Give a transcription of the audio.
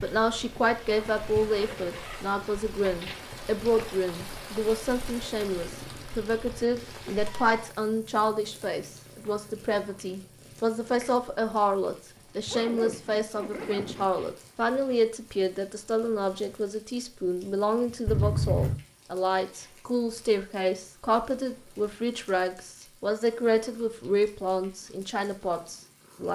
But now she quite gave up all the effort. Now it was a grin, a broad grin. There was something shameless, provocative in that quite unchildish face. It was depravity. It was the face of a harlot, the shameless face of a French harlot. Finally it appeared that the stolen object was a teaspoon belonging to the Vauxhall. A light, cool staircase, carpeted with rich rugs, was decorated with rare plants in china pots.